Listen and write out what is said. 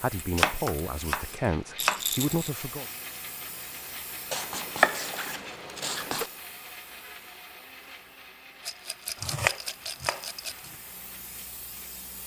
Had he been a Pole, as was the Count, he would not have forgotten.